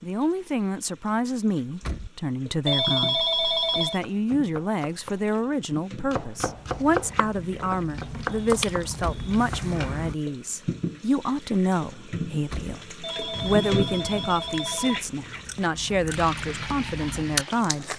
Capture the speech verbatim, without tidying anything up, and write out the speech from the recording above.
The only thing that surprises me, turning to their god, is that you use your legs for their original purpose. Once out of the armor, the visitors felt much more at ease. You ought to know, he appealed, whether we can take off these suits now, not share the doctor's confidence in their guides,